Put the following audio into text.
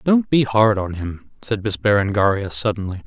"Don't be hard on him," said Miss Berengaria suddenly.